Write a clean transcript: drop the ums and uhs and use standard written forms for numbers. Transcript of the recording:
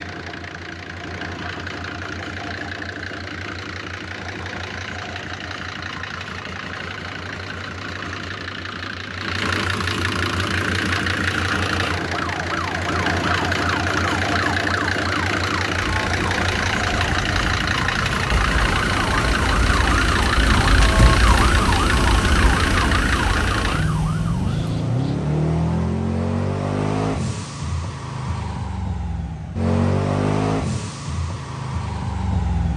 (no speech)